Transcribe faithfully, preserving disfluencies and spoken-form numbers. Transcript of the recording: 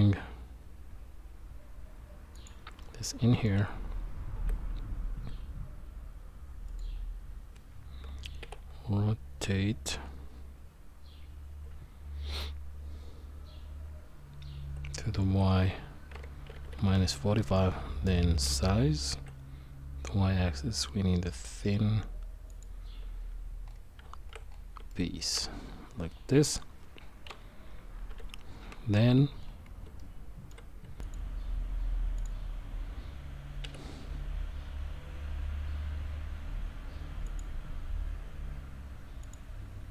this in here. Rotate to the Y minus forty-five, then size. The y-axis, we need a thin piece like this. Then